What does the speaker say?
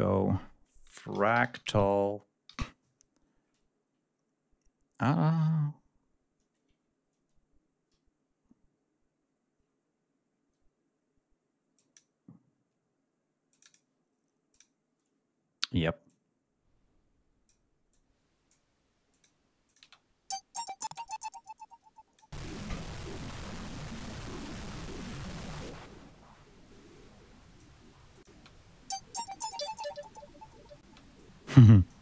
go fractal. Yep.